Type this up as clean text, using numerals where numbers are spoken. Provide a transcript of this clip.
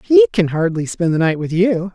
He can hardly spend the night with you.